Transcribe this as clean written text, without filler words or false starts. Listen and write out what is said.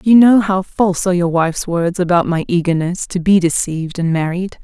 You know how false are your wife's words about my eagerness to be deceived and married.